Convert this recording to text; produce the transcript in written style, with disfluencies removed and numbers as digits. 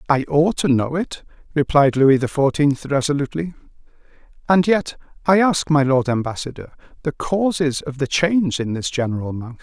"I ought to know it," replied Louis XIV resolutely. "And yet I ask, my Lord Ambassador, the causes of the change in this General Monk.